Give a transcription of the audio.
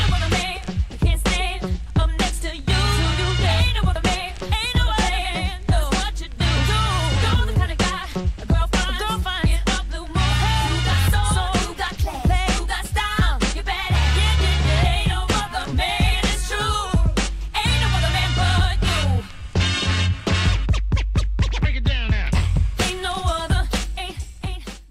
(no speech)